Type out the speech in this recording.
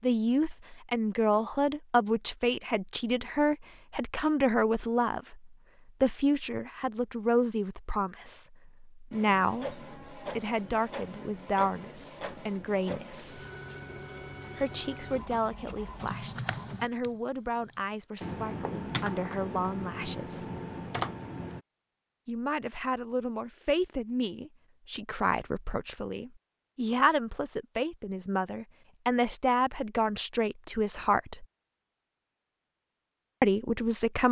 The youth and girlhood of which fate had cheated her had come to her with love. The future had looked rosy with promise. Now it had darkened with dourness and grayness. Her cheeks were delicately flushed, and her wood-brown eyes were sparkling under her long lashes. "You might have had a little more faith in me," she cried reproachfully. He had implicit faith in his mother, and the stab had gone straight to his heart. Which was to come